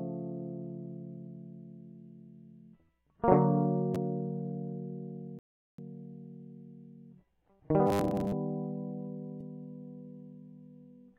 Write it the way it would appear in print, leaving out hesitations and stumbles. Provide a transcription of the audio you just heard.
(no speech)